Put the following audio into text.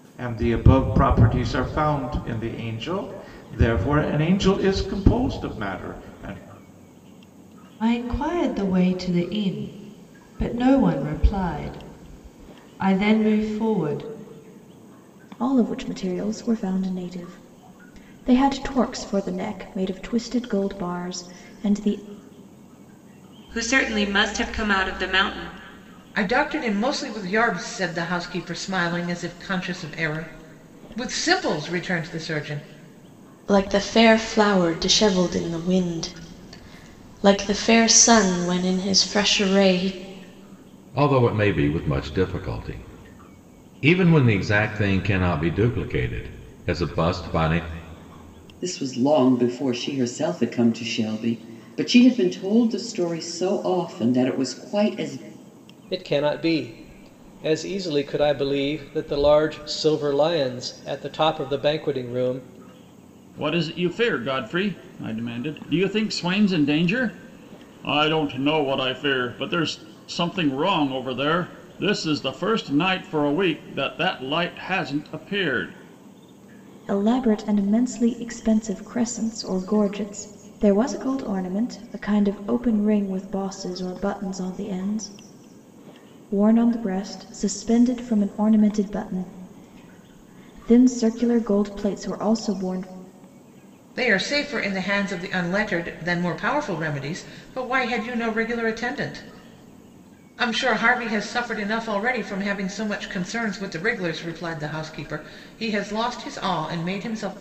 and the above properties are found in the angel. Therefore, an angel is composed of matter. I inquired the way to the inn, but no one replied. I then moved forward. All of which materials were found native. They had torques for the neck made of twisted gold bars, and who certainly must have come out of the mountain. I doctored him mostly with yarbs, said the housekeeper, smiling as if conscious of error. With simples, returned the surgeon. Like the fair flower dishevelled in the wind. Like the fair sun when in his fresh array. Although it may be with much difficulty. Even when the exact thing cannot be duplicated, as a bust by... This was long before she herself had come to Shelby, but she had been told the story so often that it was quite as... It cannot be. As easily could I believe that the large silver lions at the top of the banqueting room... What is it you fear, Godfrey? I demanded. Do you think Swain's in danger? I don't know what I fear, but there's something wrong over there. This is the first night for a week that light hasn't appeared. Elaborate and immensely expensive crescents or gorgets. There was a gold ornament, a kind of open ring with bosses or buttons on the ends, worn on the breast, suspended from an ornamented button. Thin circular gold plates were also worn. They are safer in the hands of the unlettered than more powerful remedies, but why had you no regular attendant? I'm sure Harvey has suffered enough already from having so much concerns with the wrigglers, replied the housekeeper. He has lost his awe and made himself